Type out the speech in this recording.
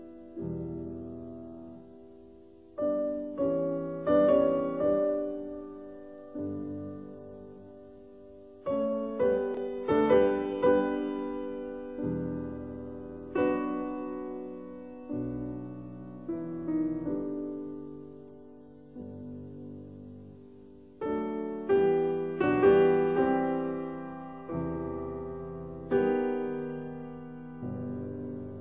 (no speech)